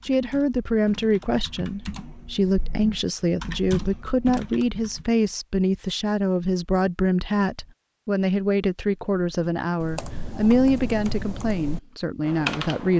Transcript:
She had heard the peremptory question. She looked anxiously at the Jew, but could not read his face beneath the shadow of his broad-brimmed hat. When they had waited 3/4 of an hour, Amelia began to complain, certainly not without reason.